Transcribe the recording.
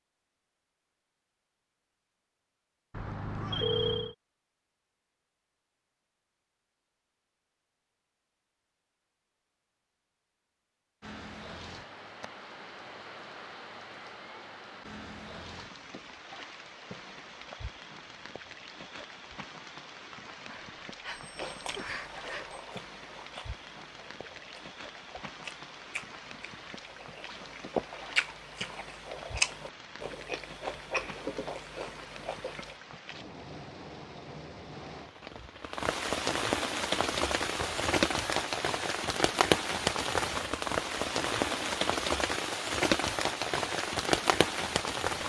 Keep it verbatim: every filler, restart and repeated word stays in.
(no speech)